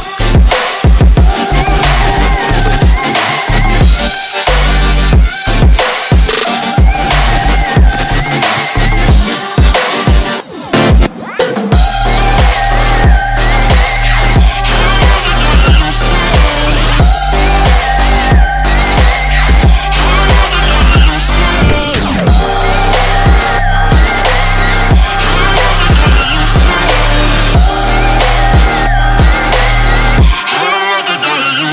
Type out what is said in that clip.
(no speech)